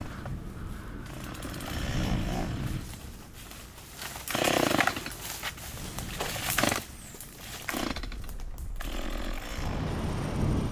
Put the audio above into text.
(no speech)